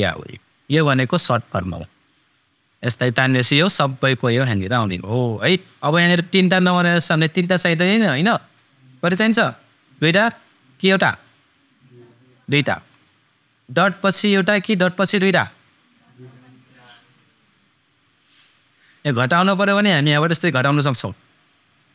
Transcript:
हो यो भनेको shirt firm हो यस्तै तान्नेसी हो सबैको यो यहाँनिर आउने हो है अब यहाँनिर तीनटा नम्बर सामने तीनटा चाहिँदैन हैन कति चाहिन्छ दुईटा कि एउटा दुईटा डट पछि एउटा कि डट पछि दुईटा यो घटाउनु पर्यो भने हामी यहाँबाट यस्तै घटाउन सक्छौं